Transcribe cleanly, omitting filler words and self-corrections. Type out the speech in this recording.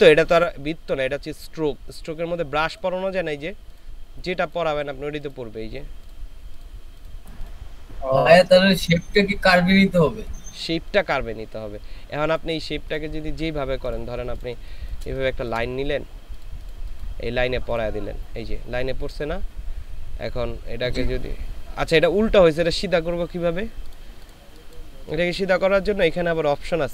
এটা তো আর বৃত্ত না, এটা হচ্ছে স্ট্রোক। স্ট্রোকের মধ্যে ব্রাশ পরানো যায় না, এই যে যেটা পরাবেন আপনি ওইটাই তো পড়বে। এই যে তাহলে শেপটা কি কার্ভে নিতে হবে? শেপটা কার্ভে নিতে হবে। এখন আপনি এই শেপটাকে যদি যেভাবে করেন, ধরেন আপনি এইভাবে একটা লাইন নিলেন, এই লাইনে পরায় দিলেন, এই যে লাইনে পড়ছে না। এখন এটাকে যদি আচ্ছা এটা উল্টা হয়েছে, এটা সিধা করব কিভাবে? এটাকে সিধা করার জন্য এখানে আবার অপশন আছে।